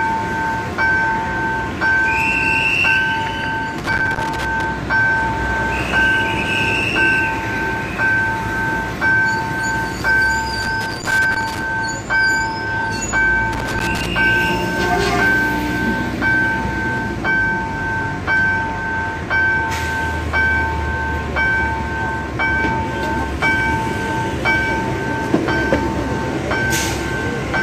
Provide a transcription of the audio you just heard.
(no speech)